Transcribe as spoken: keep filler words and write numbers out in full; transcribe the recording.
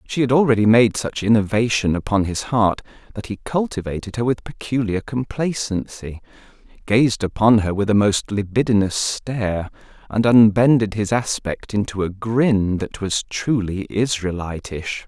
She had already made such innovation upon his heart that he cultivated her with peculiar complacency, gazed upon her with a most libidinous stare, and unbended his aspect into a grin that was truly Israelitish.